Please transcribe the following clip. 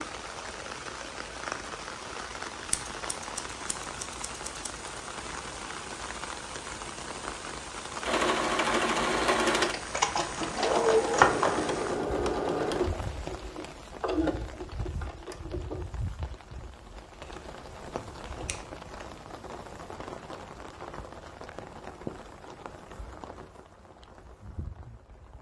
(no speech)